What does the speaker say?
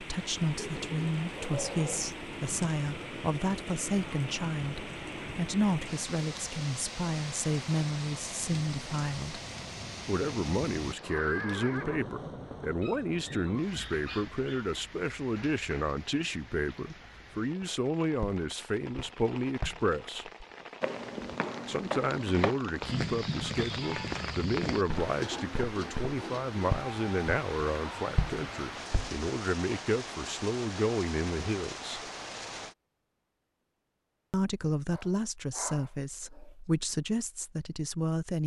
Touch not the dream, 'twas his, the sire of that forsaken child, and naught his relics can inspire save memories sin-defiled. Whatever money was carried was in paper, and one Eastern newspaper printed a special edition on tissue paper for use only on this famous Pony Express. Sometimes, in order to keep up the schedule, the men were obliged to cover 25 miles in an hour on flat country in order to make up for slower going in the hills. An article of that lustrous surface, which suggests that it is worth any